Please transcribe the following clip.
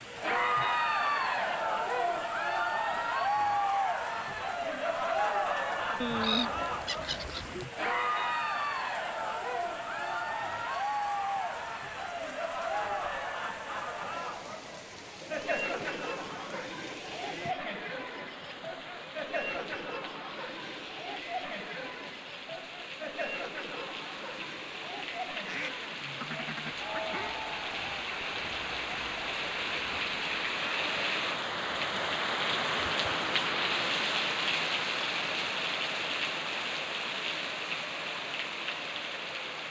Mm.